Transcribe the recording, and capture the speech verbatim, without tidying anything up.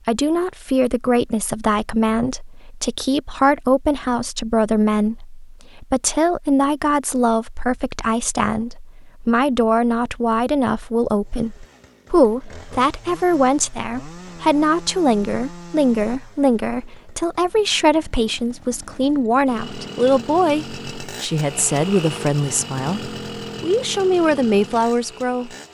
I do not fear the greatness of thy command, to keep heart open house to brother men. But till in thy God's love perfect I stand, my door not wide enough will open. Who, that ever went there, had not to linger, linger, linger, till every shred of patience was clean worn out. Little boy, she had said with a friendly smile, will you show me where the mayflowers grow?